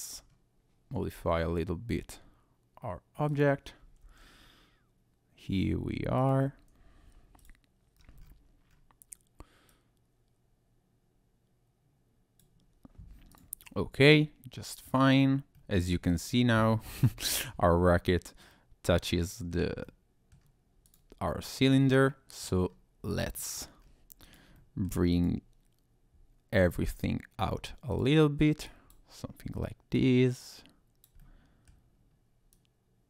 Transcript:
let's modify a little bit our object. Here we are. Okay, just fine. As you can see now, our rocket touches our cylinder. So let's bring everything out a little bit, something like this.